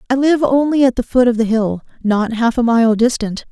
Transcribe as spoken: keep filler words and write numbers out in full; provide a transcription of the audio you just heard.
I live only at the foot of the hill, not half a mile distant.